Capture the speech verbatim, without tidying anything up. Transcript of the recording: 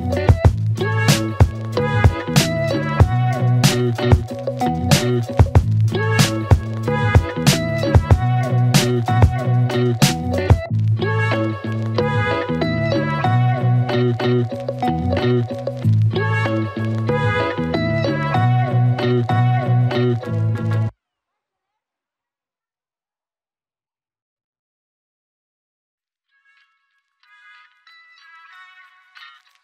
(no speech)